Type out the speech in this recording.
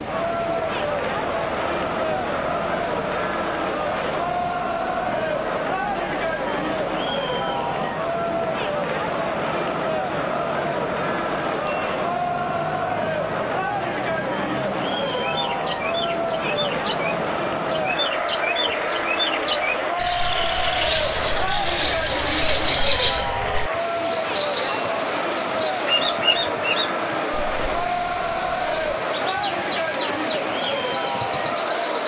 (no speech)